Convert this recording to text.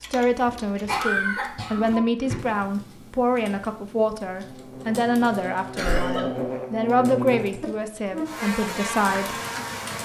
Stir it often with a spoon, and when the meat is brown, pour in a cup of water, and then another after a while. Then rub the gravy through a sieve and put it aside.